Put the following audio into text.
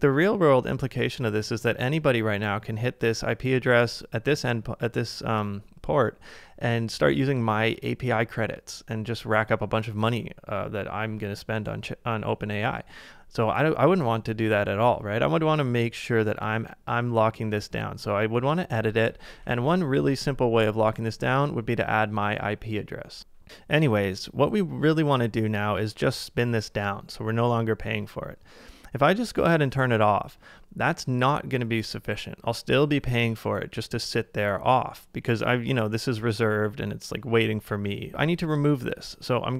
The real world implication of this is that anybody right now can hit this IP address at this port and start using my API credits and just rack up a bunch of money that I'm going to spend on OpenAI. So I wouldn't want to do that at all, right? I would want to make sure that I'm locking this down. So I would want to edit it. And one really simple way of locking this down would be to add my IP address. Anyways, what we really want to do now is just spin this down. So we're no longer paying for it. If I just go ahead and turn it off, that's not going to be sufficient. I'll still be paying for it just to sit there off because this is reserved and it's like waiting for me. I need to remove this. So I'm